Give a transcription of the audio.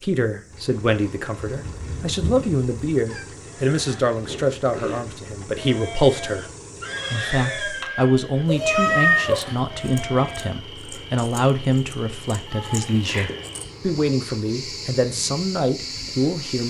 "Peter," said Wendy the comforter, "I should love you in the beer." And Mrs. Darling stretched out her arms to him, but he repulsed her. In fact, I was only too anxious not to interrupt him, and allowed him to reflect at his leisure. "Be waiting for me, and then some night you will hear